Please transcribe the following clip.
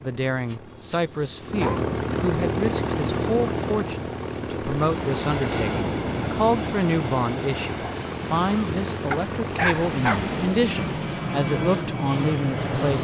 the daring Cyprus Field, who had risked his whole fortune to promote this undertaking, called for a new bond issue, buying this electric cable in condition, as it looked on leaving its place